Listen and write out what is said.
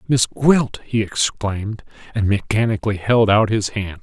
"Miss Gwilt!" he exclaimed, and mechanically held out his hand.